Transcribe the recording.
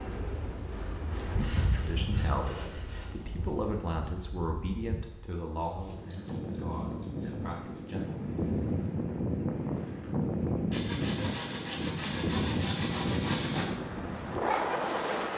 Tradition tells the people of Atlantis were obedient to the law of God and practiced gentleness.